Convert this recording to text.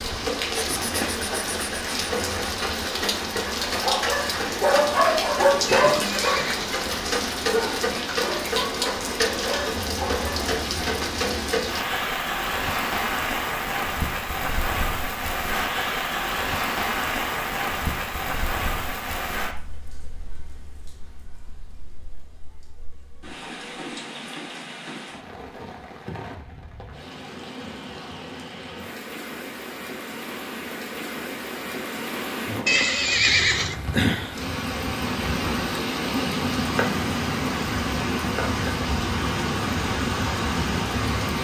(no speech)